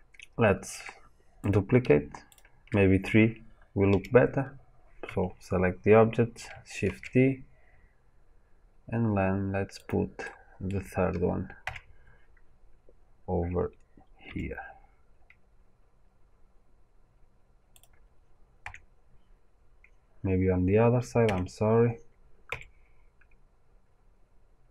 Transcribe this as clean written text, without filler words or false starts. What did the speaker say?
let's duplicate, maybe 3 will look better. So select the object, Shift D, and then let's put the third one over here. Maybe on the other side, I'm sorry.